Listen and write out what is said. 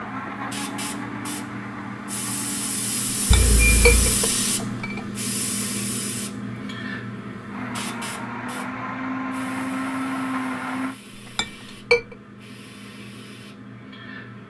(no speech)